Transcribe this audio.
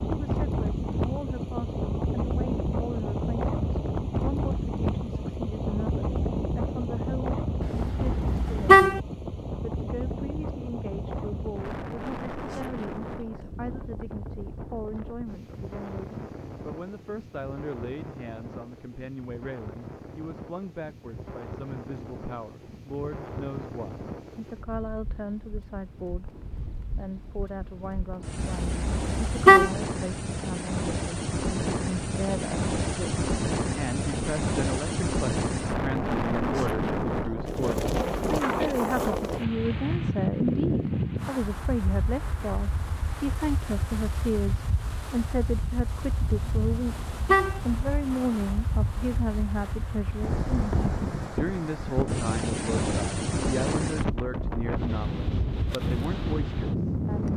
was separated from all her party and away from all her acquaintance. One mortification succeeded another, and from the whole but to go previously engaged to a ball would not necessarily increase either the dignity or enjoyment of the young lady. But when the first islander laid hands on the companionway railing, he was flung backwards by some invisible power, Lord knows what. Mr. Carlyle turned to the sideboard and poured out a wine glass of wine. Mr. Carlyle placed his hand on the table and stared at it. And he pressed an electric button, transmitting an order to Bruce Gordon. I am very happy to see you again, sir, indeed. I was afraid you had left Bath. He thanked her for her tears, and said that he had quitted it for a week, and the very morning after his having had the pleasure of seeing him. During this whole time of both sides, the islanders lurked near the Nautilus, but they weren't boisterous.